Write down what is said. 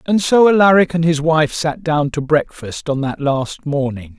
And so Alaric and his wife sat down to breakfast on that last morning.